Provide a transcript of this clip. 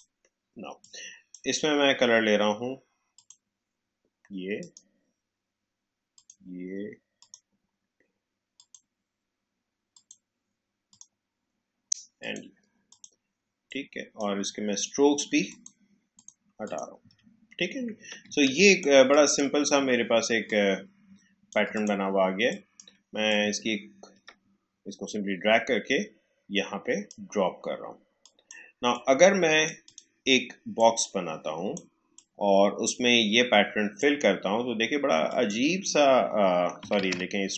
ना इसमें मैं कलर ले रहा हूं ये एंड ठीक है, और इसके मैं स्ट्रोक्स भी हटा रहा हूँ। ठीक है, सो ये एक बड़ा सिंपल सा मेरे पास एक पैटर्न बना हुआ आ गया। मैं इसको सिंपली ड्रैग करके यहाँ पे ड्रॉप कर रहा हूँ। नाउ अगर मैं एक बॉक्स बनाता हूँ और उसमें ये पैटर्न फिल करता हूँ तो देखिए बड़ा अजीब सा देखें